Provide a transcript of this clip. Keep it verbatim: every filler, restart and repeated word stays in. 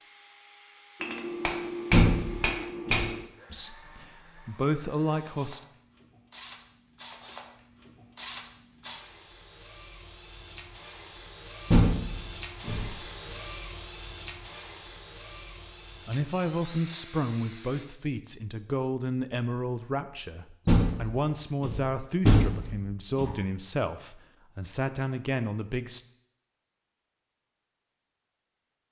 Both alike hostile. And if I have often sprung with both feet into golden emerald rapture, and once more Zarathustra became absorbed in himself, and sat down again on the big